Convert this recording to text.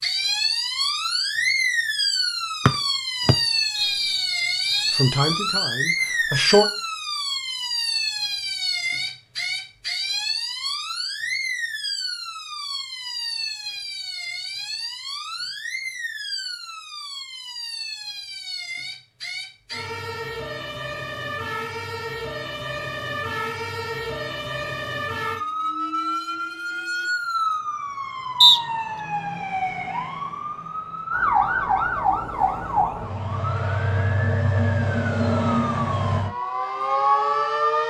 From time to time, a short